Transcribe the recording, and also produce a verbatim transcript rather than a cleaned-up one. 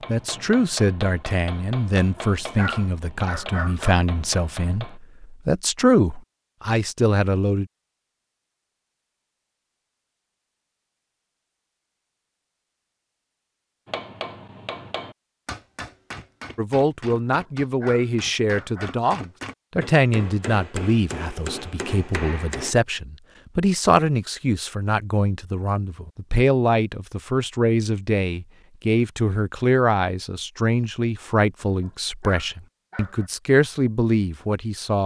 "That's true," said D'Artagnan, then first thinking of the costume he found himself in. "That's true. I still had a loaded Revolt will not give away his share to the dogs." D'Artagnan did not believe Athos to be capable of a deception, but he sought an excuse for not going to the rendezvous. The pale light of the first rays of day gave to her clear eyes a strangely frightful expression. He could scarcely believe what he saw